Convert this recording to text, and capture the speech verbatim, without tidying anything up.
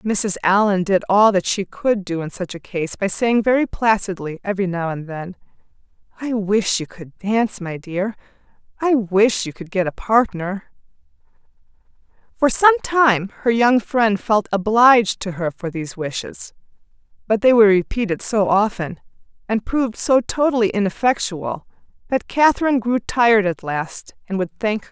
Missus Allen did all that she could do in such a case by saying very placidly every now and then, "I wish you could dance, my dear. I wish you could get a partner." For some time her young friend felt obliged to her for these wishes, but they were repeated so often, and proved so totally ineffectual, that Catherine grew tired at last, and would thank